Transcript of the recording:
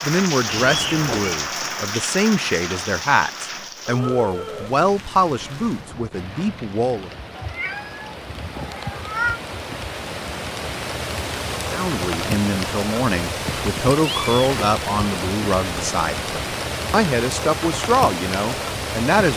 The men were dressed in blue, of the same shade as their hats, and wore well-polished boots with a deep wool. Soundly in them till morning, with Toto curled up on the blue rug beside her. My head is stuffed with straw, you know, and that is